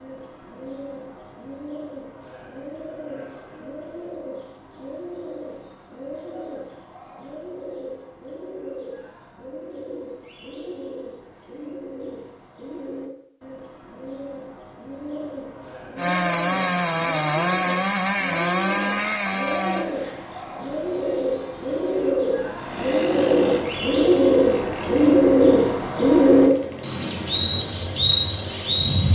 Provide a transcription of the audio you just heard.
(no speech)